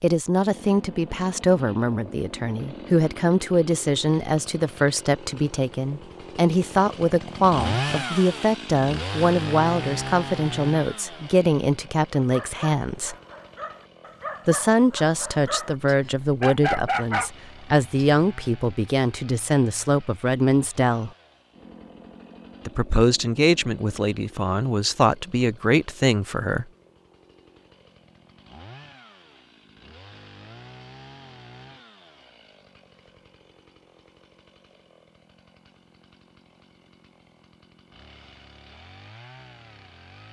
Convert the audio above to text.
"It is not a thing to be passed over," murmured the attorney, who had come to a decision as to the first step to be taken, and he thought with a qualm of the effect of one of Wilder's confidential notes getting into Captain Lake's hands. The sun just touched the verge of the wooded uplands as the young people began to descend the slope of Redmond's Dell. The proposed engagement with Lady Fawn was thought to be a great thing for her.